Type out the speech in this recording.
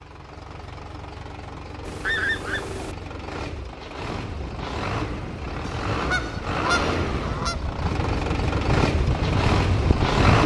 (no speech)